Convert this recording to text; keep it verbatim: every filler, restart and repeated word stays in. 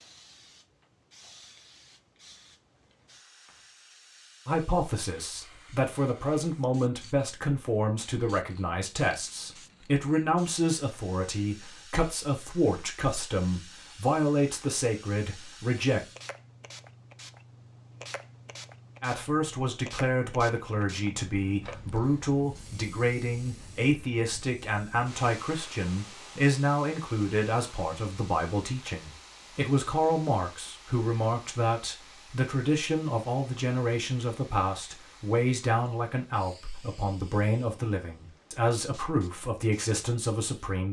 Hypothesis that for the present moment best conforms to the recognized tests. It renounces authority, cuts athwart custom, violates the sacred, rejects. At first was declared by the clergy to be brutal, degrading, atheistic, and anti-Christian, is now included as part of the Bible teaching. It was Karl Marx who remarked that the tradition of all the generations of the past weighs down like an Alp upon the brain of the living, as a proof of the existence of a supreme